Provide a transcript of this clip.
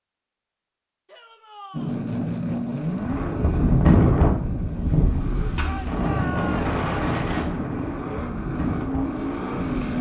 (no speech)